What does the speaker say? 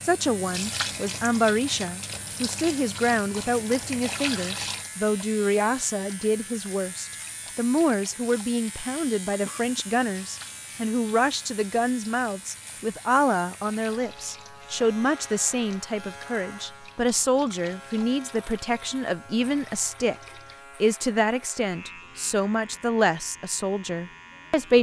Such a one was Ambarisha, who stood his ground without lifting a finger, though Duryasa did his worst. The Moors, who were being pounded by the French gunners, and who rushed to the guns' mouths with Allah on their lips, showed much the same type of courage. But a soldier who needs the protection of even a stick is to that extent so much the less a soldier.